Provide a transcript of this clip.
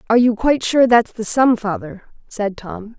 "Are you quite sure that's the sum, Father?" said Tom.